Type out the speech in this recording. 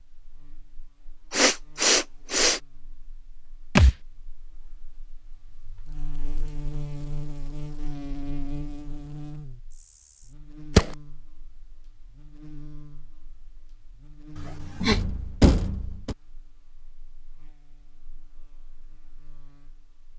(no speech)